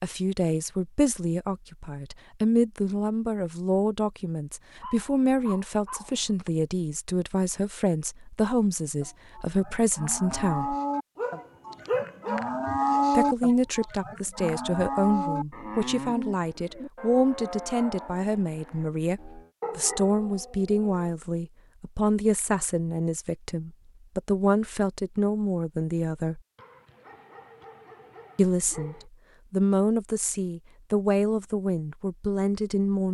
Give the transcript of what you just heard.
A few days were busily occupied amid the lumber of law documents before Marian felt sufficiently at ease to advise her friends, the Holmeses, of her presence in town. Pecolina tripped up the stairs to her own room, which she found lighted, warmed and attended by her maid, Maria. The storm was beating wildly upon the assassin and his victim, but the one felt it no more than the other. He listened. The moan of the sea, the wail of the wind were blended in mournful